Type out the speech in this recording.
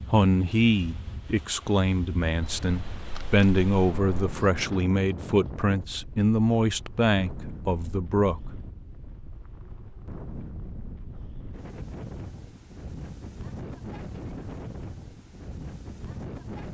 "Hun-He!" exclaimed Manstin, bending over the freshly made footprints in the moist bank of the brook.